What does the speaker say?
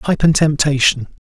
Hypertemptation.